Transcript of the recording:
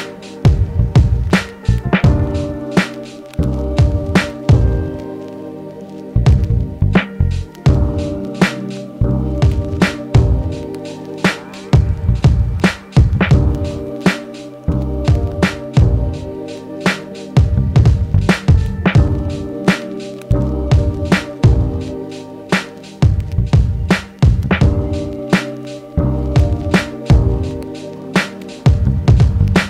(no speech)